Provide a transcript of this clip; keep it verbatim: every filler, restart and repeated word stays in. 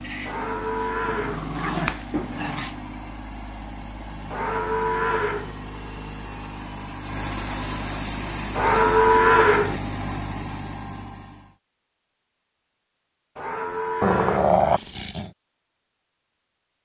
(no speech)